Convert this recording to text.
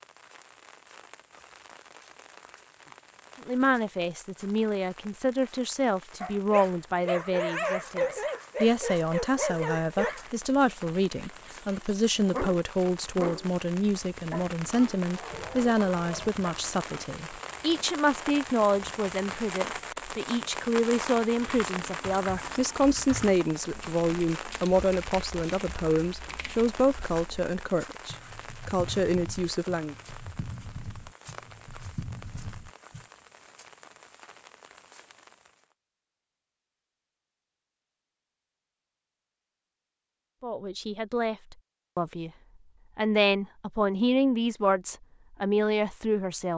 It manifest that Amelia considered herself to be wronged by their very existence. The essay on Tasso, however, is delightful reading, and the position the poet holds towards modern music and modern sentiment is analysed with much subtlety. Each, it must be acknowledged, was imprudent, but each clearly saw the imprudence of the other. Miss Constance Naden's volume, A Modern Apostle and Other Poems, shows both culture and courage. Culture in its use of language. Spot which he had left. Love you. And then, upon hearing these words, Amelia threw herself